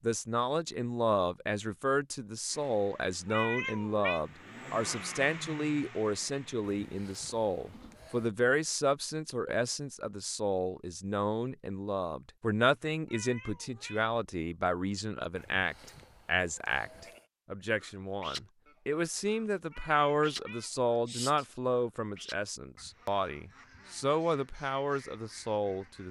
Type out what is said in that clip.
Thus knowledge and love, as referred to the soul as known and loved, are substantially or essentially in the soul. For the very substance or essence of the soul is known and loved. For nothing is in potentiality by reason of an act, as act. Objection 1. It would seem that the powers of the soul do not flow from its essence, body. So are the powers of the soul to the